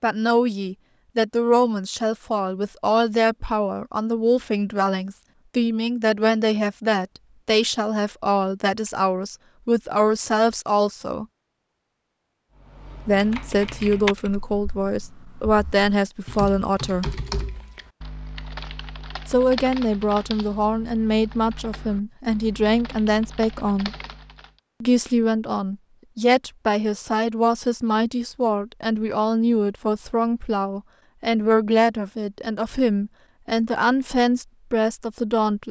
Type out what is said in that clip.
But know ye that the Romans shall fall with all their power on the wolfing dwellings, deeming that when they have that, they shall have all that is ours, with ourselves also." "Then," said Theodulf in a cold voice, "what then has befallen Ottar?" So again they brought him the horn and made much of him, and he drank and then spake on. Gisli went on: "Yet by his side was his mighty sword, and we all knew it for Throngplow, and were glad of it and of him, and the unfenced breast of the dauntless.